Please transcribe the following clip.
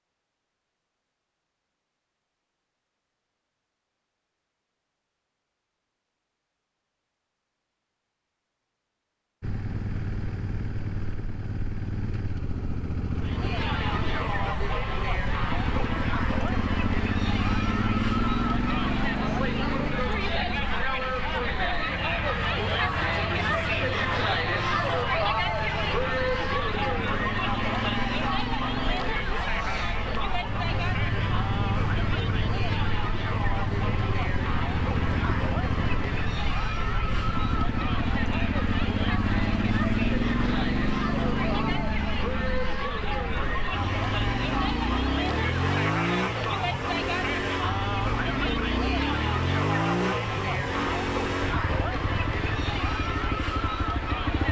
(no speech)